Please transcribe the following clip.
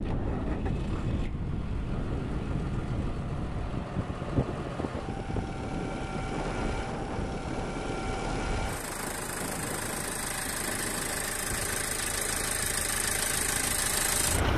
(no speech)